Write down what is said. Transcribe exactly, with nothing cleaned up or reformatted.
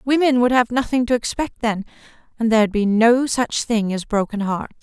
Women would have nothing to expect then, and there'd be no such thing as broken hearts.